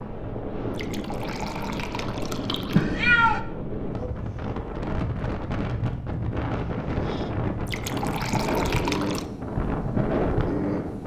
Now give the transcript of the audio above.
(no speech)